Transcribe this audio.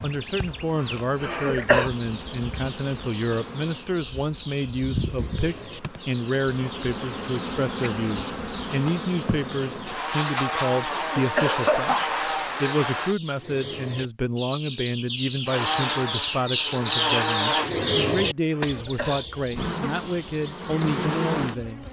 Under certain forms of arbitrary government in continental Europe, ministers once made use of picked and rare newspapers to express their views, and these newspapers came to be called the official press. It was a crude method and has been long abandoned even by the simpler despotic forms of government. The great dailies were thought great, not wicked, only general and vague.